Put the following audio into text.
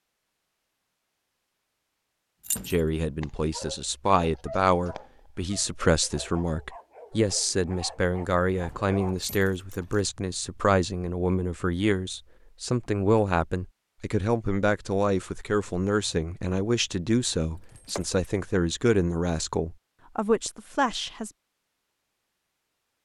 Jerry had been placed as a spy at the Bower, but he suppressed this remark. "Yes," said Miss Berengaria, climbing the stairs with a briskness surprising in a woman of her years. "Something will happen. I could help him back to life with careful nursing, and I wish to do so, since I think there is good in the rascal." "Of which the flesh has